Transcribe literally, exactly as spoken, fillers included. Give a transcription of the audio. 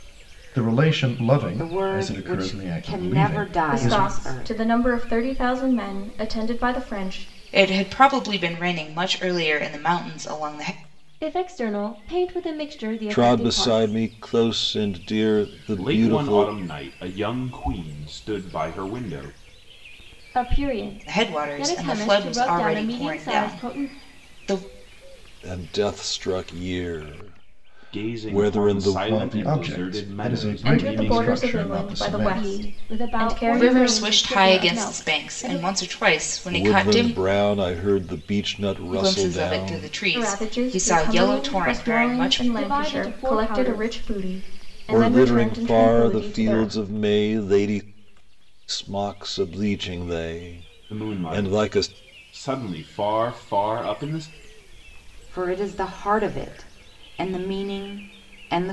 The relation loving, the as it occurs in the act of believing, never die. The stop to the number of thirty thousand men attended by the French. It had probably been raining much earlier in the mountains along the... If external, paint with a mixture the trod beside parts. Me, close and dear, the Late beautiful... Late one autumn night, a young queen stood by her window. A Purian. The headwaters and the flood was already pouring down. Potent... The... And death-struck year. Gazing whether in the silent and deserted meadows, entered the borders of England by the west, with about the river swished high against its banks, and once or twice, when he caught dim brown, I heard the beech nut rustle glimpses down. Of it through the trees, he saw a yellow torrent bearing much in Lancashire, collected a rich booty, and or glittering far the fields of May, lady smocks a bleaching they, the moonlight, and like a suddenly far, far up in the... For it is the heart of it, and the meaning,